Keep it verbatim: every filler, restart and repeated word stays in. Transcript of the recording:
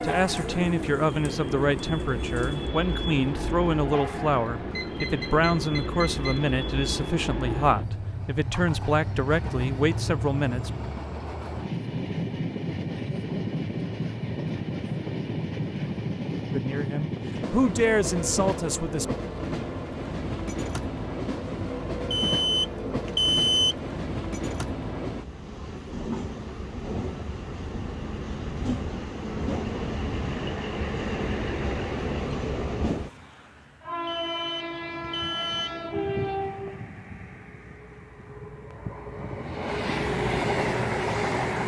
To ascertain if your oven is of the right temperature, when cleaned, throw in a little flour. If it browns in the course of a minute, it is sufficiently hot. If it turns black directly, wait several minutes. But near him. Who dares insult us with this?